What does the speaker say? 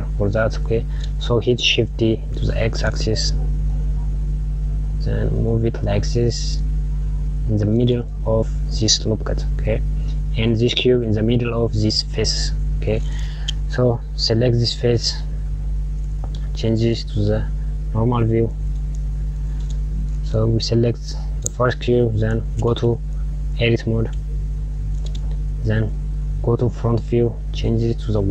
for that. Okay, so hit Shift D to the x-axis, then move it like this in the middle of this loop cut. Okay, and this cube in the middle of this face. Okay, so select this face, change this to the normal view. So we select the first cube, then go to edit mode, then go to front view, change it to the